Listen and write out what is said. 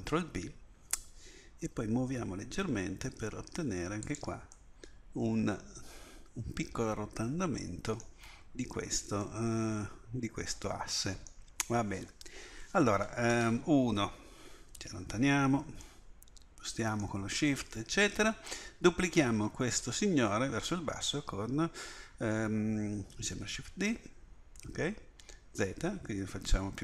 CTRL B e poi muoviamo leggermente per ottenere anche qua un piccolo arrotondamento di questo asse. Va bene, allora 1, ci allontaniamo, spostiamo con lo shift eccetera, duplichiamo questo signore verso il basso con mi sembra shift D, ok, Z, quindi lo facciamo più